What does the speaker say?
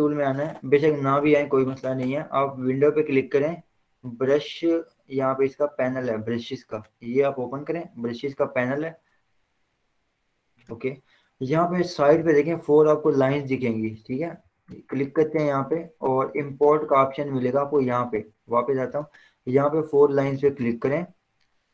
Tool में आना है, बेशक ना भी आए कोई मसला नहीं है। आप विंडो पे क्लिक करें, ब्रश यहाँ पे इसका पैनल है ब्रशेस का, ये आप ओपन करें, ब्रशेस का पैनल है। ओके, यहाँ पे साइड पे देखें 4 आपको लाइंस दिखेंगी, ठीक है। क्लिक करते हैं यहाँ पे और इंपोर्ट का ऑप्शन मिलेगा आपको। यहाँ पे वापस आता हूँ, यहाँ पे 4 लाइंस पे क्लिक करें